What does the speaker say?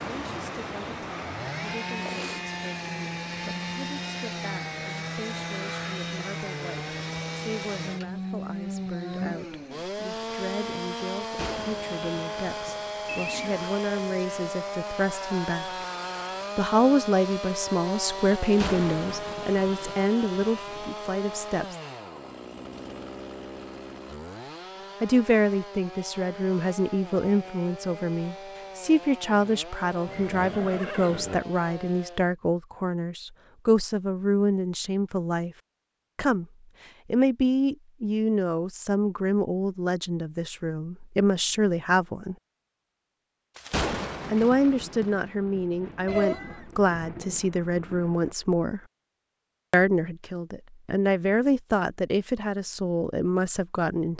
Fishes took all the time, everything else perfectly, but Teddy stepped back and the fish rose from it marble white, save where her wrathful eyes burned out with dread and guilt and hatred in their depths, while she had one arm raised as if to thrust him back. The hall was lighted by small, square-paned windows, and at its end a little flight of steps. I do verily think this red room has an evil influence over me. See if your childish prattle can drive away the ghosts that ride in these dark old corners, ghosts of a ruined and shameful life. Come, it may be you know some grim old legend of this room. It must surely have one. And though I understood not her meaning, I went glad to see the red room once more. The gardener had killed it, and I verily thought that if it had a soul it must have gotten into